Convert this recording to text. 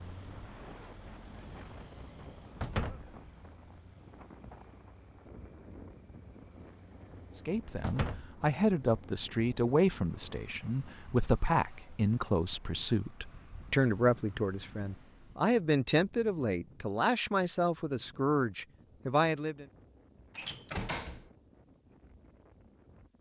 To escape them, I headed up the street away from the station, with the pack in close pursuit. Turned abruptly toward his friend. I have been tempted of late to lash myself with a scourge. If I had lived in...